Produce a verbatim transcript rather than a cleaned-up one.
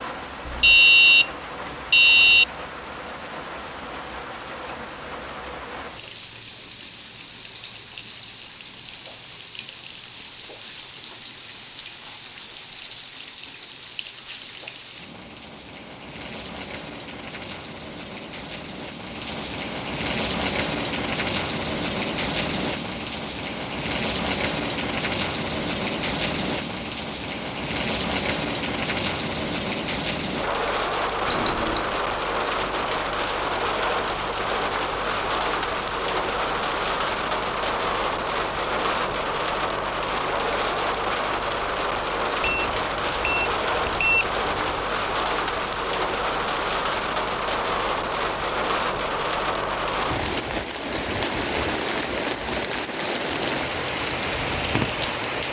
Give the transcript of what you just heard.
(no speech)